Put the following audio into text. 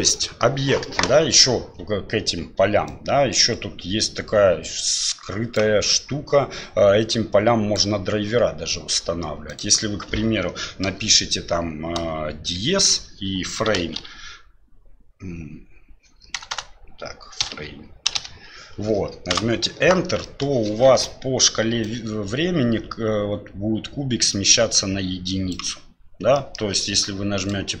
Есть объект, да, еще к этим полям, да, еще тут есть такая скрытая штука, этим полям можно драйвера даже устанавливать. Если вы, к примеру, напишите там DS и frame, так, frame, вот, нажмете Enter, то у вас по шкале времени вот, будет кубик смещаться на единицу. Да? То есть, если вы нажмете